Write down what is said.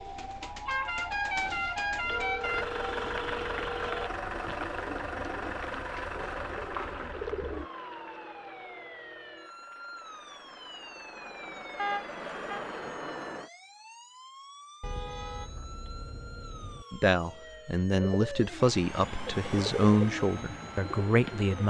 Dal, and then lifted Fuzzy up to his own shoulder. I greatly admire